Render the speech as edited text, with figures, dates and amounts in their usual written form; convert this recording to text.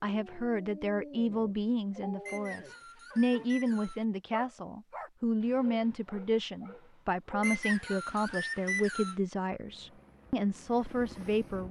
I have heard that there are evil beings in the forest, nay, even within the castle, who lure men to perdition by promising to accomplish their wicked desires. And sulphurous vapor